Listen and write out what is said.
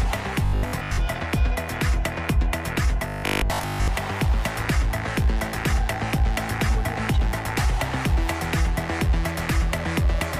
(no speech)